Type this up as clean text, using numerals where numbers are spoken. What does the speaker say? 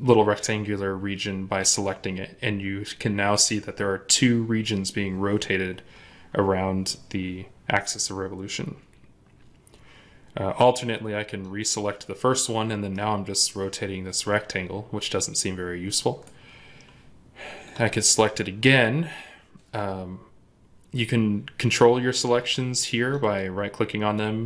little rectangular region by selecting it, and you can now see that there are 2 regions being rotated around the axis of revolution. Alternately, I can reselect the first one, and then now I'm just rotating this rectangle, which doesn't seem very useful. I can select it again. You can control your selections here by right-clicking on them